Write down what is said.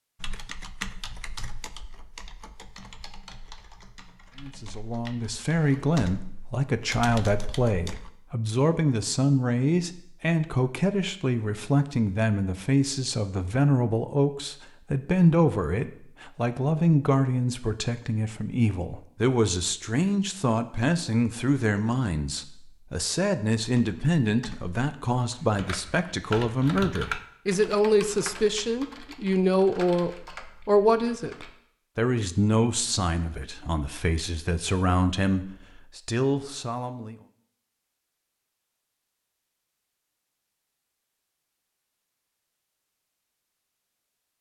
Dances along this fairy glen like a child at play, absorbing the sun rays and coquettishly reflecting them in the faces of the venerable oaks that bend over it, like loving guardians protecting it from evil. There was a strange thought passing through their minds, a sadness independent of that caused by the spectacle of a murder. Is it only suspicion, you know, or what is it? There is no sign of it on the faces that surround him, still solemnly.